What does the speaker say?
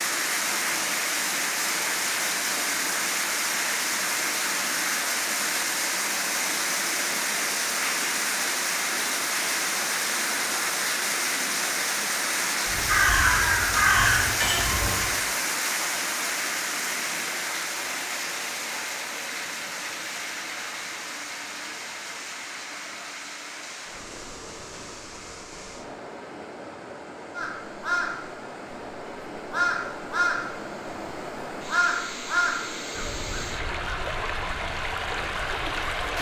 (no speech)